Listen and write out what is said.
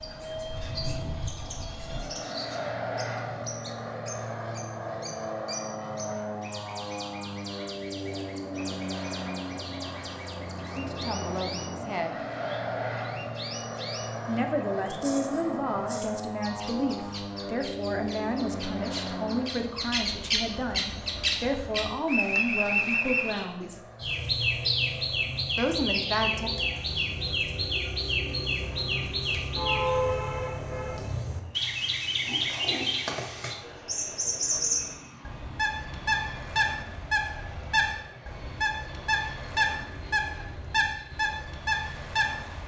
Seems to have a load in his head. Nevertheless, there was no law against a man's belief. Therefore, a man was punished only for the crimes which he had done. Therefore, all men were on equal grounds. Rosamond's bad temper.